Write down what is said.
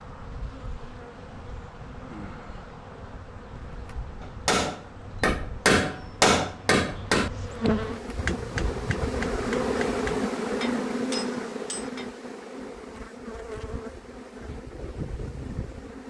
(no speech)